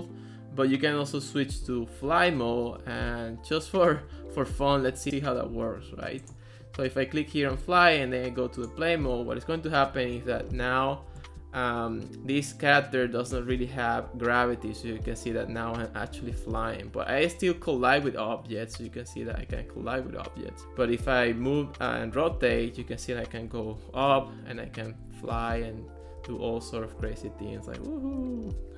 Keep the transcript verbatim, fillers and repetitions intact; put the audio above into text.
but you can also switch to fly mode, and just for for fun, let's see how that works, right? So if I click here on fly and then I go to the plane mode, what is going to happen is that now um, this character doesn't really have gravity, so you can see that now I'm actually flying, but I still collide with objects, so you can see that I can collide with objects. But if I move and rotate, you can see that I can go up and I can fly and do all sort of crazy things like woohoo.